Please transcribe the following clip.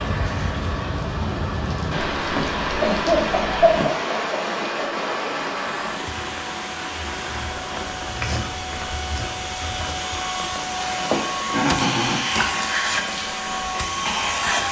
(no speech)